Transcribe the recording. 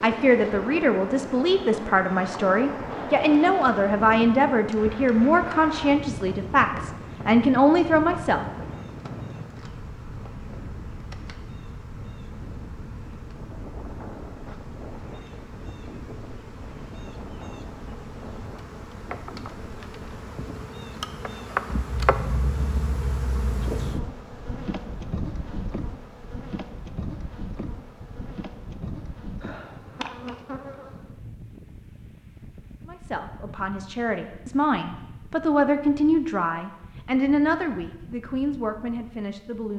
I fear that the reader will disbelieve this part of my story, yet in no other have I endeavored to adhere more conscientiously to facts, and can only throw myself upon his charity. It's mine. But the weather continued dry, and in another week the Queen's workmen had finished the balloon